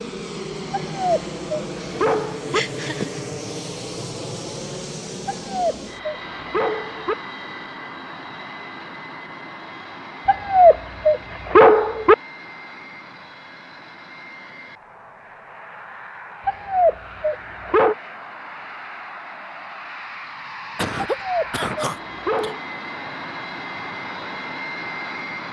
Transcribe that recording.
(no speech)